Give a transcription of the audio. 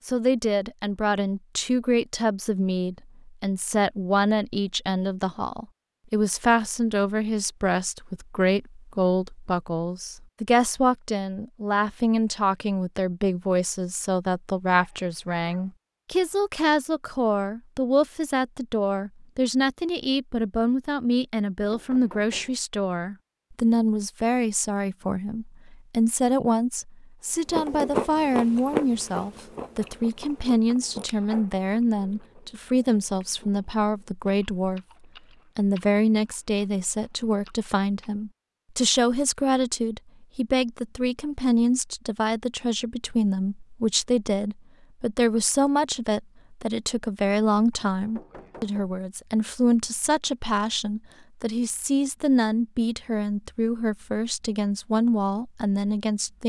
So they did, and brought in 2 great tubs of mead, and set one at each end of the hall. It was fastened over his breast with great gold buckles. The guests walked in, laughing and talking with their big voices so that the rafters rang. "Kizzle kazzle core, the wolf is at the door. There's nothing to eat but a bone without meat and a bill from the grocery store." The nun was very sorry for him, and said at once, "Sit down by the fire and warm yourself." The 3 companions determined there and then to free themselves from the power of the Grey Dwarf, and the very next day they set to work to find him. To show his gratitude, he begged the 3 companions to divide the treasure between them, which they did, but there was so much of it that it took a very long time. He heard her words, and flew into such a passion that he seized the nun, beat her, and threw her first against one wall and then against the